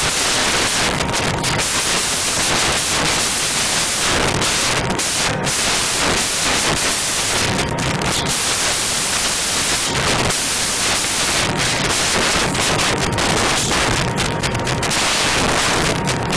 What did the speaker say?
(no speech)